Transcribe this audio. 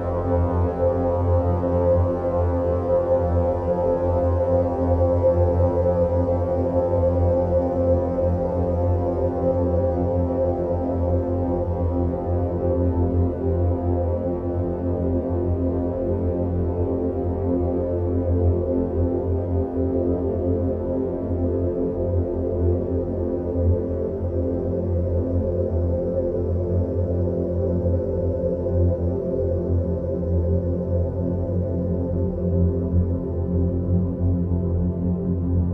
(no speech)